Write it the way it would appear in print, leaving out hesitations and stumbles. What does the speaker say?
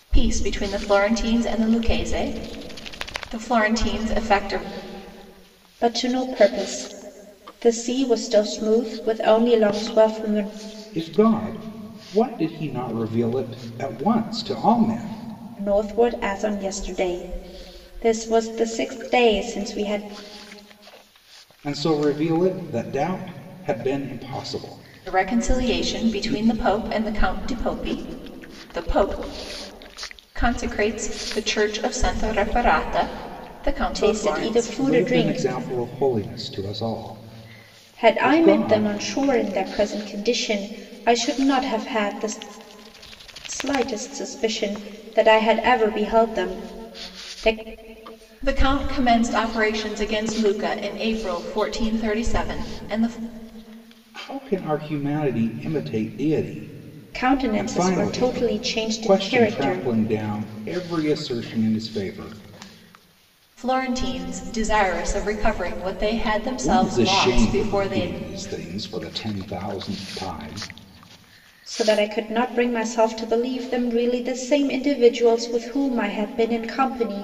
peace between the Florentines and the Lucchese, the Florentines effective, but to no purpose. The sea was still smooth, with only a long swell from the... If God, why did he not reveal it at once to all men? Northward as on yesterday. This was the 6th day since we had... And so reveal it that doubt had been impossible. The reconciliation between the Pope and the Count di Poppi. The Pope consecrates the Church of Santa Reparata, the Council of Florence. Either food or drink. An example of holiness to us all. Had I met them on shore in their present condition, I should not have had the slightest suspicion that I had ever beheld them. The Count commenced operations against Lucca in April 1437, and the... How can our humanity imitate deity? Countenances finally, were totally changed in character. Trampling down every assertion in his favor. Florentines, desirous of recovering what they had themselves lost before they... these things for the 10,000th time. So that I could not bring myself to believe them really the same individuals with whom I had been in company